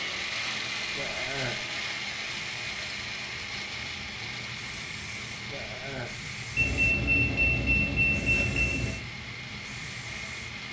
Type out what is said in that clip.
(no speech)